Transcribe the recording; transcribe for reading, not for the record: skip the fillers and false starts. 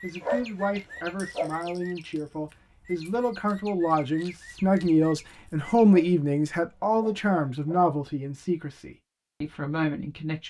Is his wife ever smiling and cheerful? His little comfortable lodgings, snug meals, and homely evenings had all the charms of novelty and secrecy. For a moment in connection